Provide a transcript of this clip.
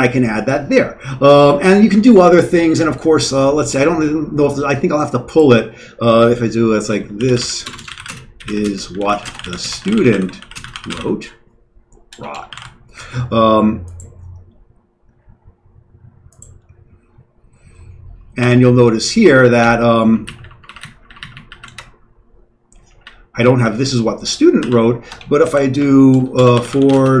I can add that there. And you can do other things. And of course, let's say, I don't know if, I think I'll have to pull it. If I do, it's like, this is what the student wrote. Rot. And you'll notice here that I don't have this is what the student wrote, but if I do for